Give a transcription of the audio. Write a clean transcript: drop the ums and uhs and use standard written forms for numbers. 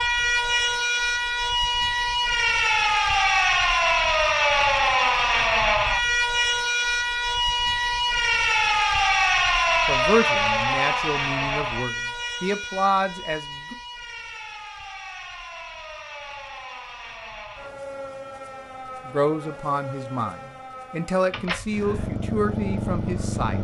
Perverting the natural meaning of words, he applauds as grows upon his mind, until it conceals futurity from his sight.